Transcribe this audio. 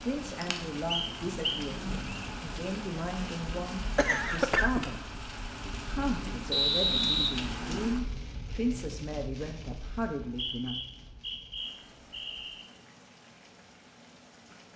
Prince Andrew laughed disagreeably, again reminding one of his father. It's already leaving the room. Princess Mary went up hurriedly to knock.